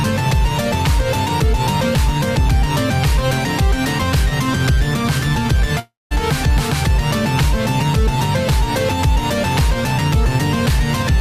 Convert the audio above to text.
(no speech)